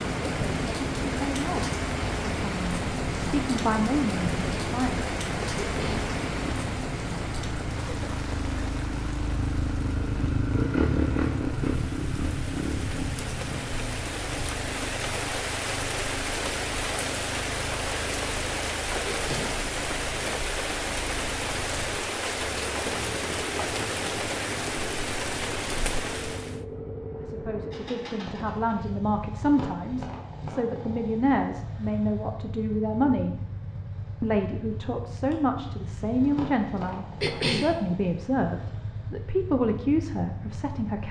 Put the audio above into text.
You can buy more than that. Fine. It's a good thing to have land in the market sometimes, so that the millionaires may know what to do with their money. A lady who talks so much to the same young gentleman will certainly be observed that people will accuse her of setting her